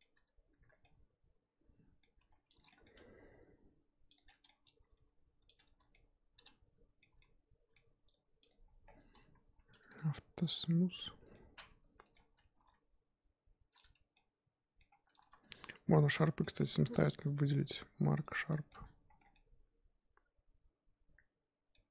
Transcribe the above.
Das muss. Можно шарпы, кстати, самостоятельно выделить. Марк Шарп.